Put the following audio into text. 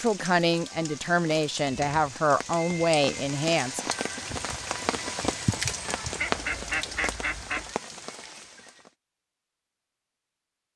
natural cunning and determination to have her own way enhanced.